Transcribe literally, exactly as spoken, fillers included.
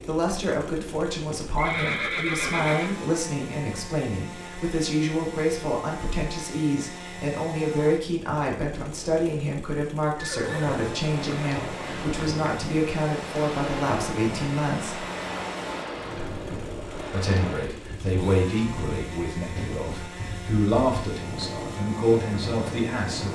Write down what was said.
The luster of good fortune was upon him. He was smiling, listening, and explaining, with his usual graceful, unpretentious ease, and only a very keen eye bent on studying him could have marked a certain amount of change in him, which was not to be accounted for by the lapse of eighteen months. At any rate, they weighed equally with Nekhludoff, who laughed at himself and called himself the ass of